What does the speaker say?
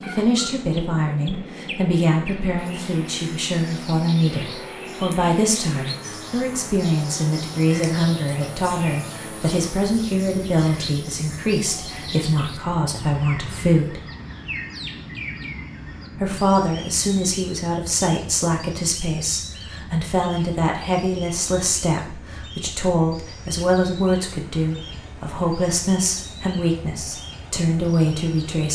She finished her bit of ironing and began preparing the food she was sure her father needed, for by this time her experience in the degrees of hunger had taught her that his present irritability was increased, if not caused, by want of food. Her father, as soon as he was out of sight, slackened his pace, and fell into that heavy, listless step which told, as well as words could do, of hopelessness and weakness, turned away to retrace